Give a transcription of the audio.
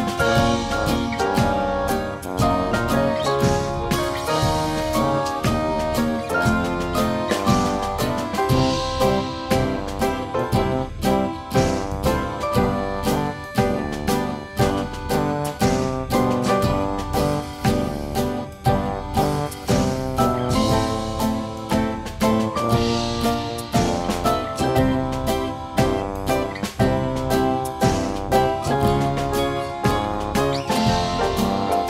(no speech)